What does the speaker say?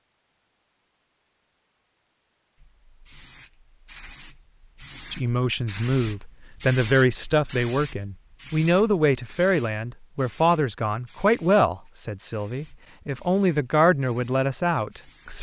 Emotions move than the very stuff they work in. "We know the way to Fairyland, where Father's gone, quite well," said Sylvie. "If only the gardener would let us out."